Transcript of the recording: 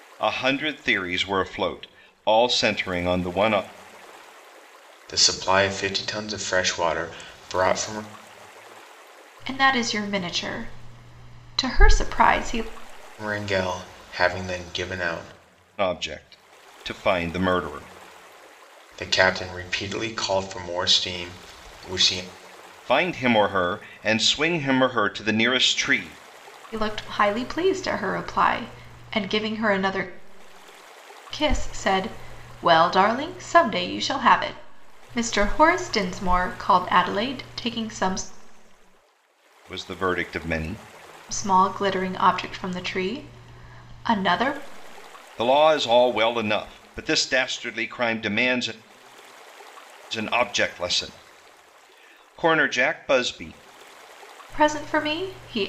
100 theories were afloat, all centering on the supply of 50 tons of fresh water brought from... And that is your miniature. To her surprise, Rangel, having then given out an object to find the murderer. The captain repeatedly called for more steam, which he... Find him or her, and swing him or her to the nearest tree. He looked highly pleased at her reply, and giving her another kiss, said, "Well, darling, someday you shall have it." Mr. Horace Dinsmore called Adelaide, taking some... was the verdict of many. Small glittering object from the tree. Another... The law is all well enough, but this dastardly crime demands an object lesson. Coroner Jack Busby. Present for me? He